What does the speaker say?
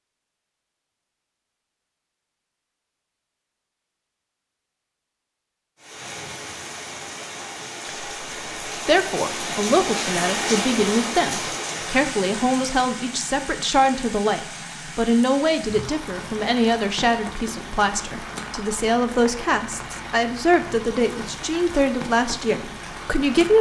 Therefore, a local fanatic would begin with them. Carefully, a home was held each separate shard to the light, but in no way did it differ from any other shattered piece of plaster. To the sale of those casts, I observed that the date was June 3rd of last year. Could you give me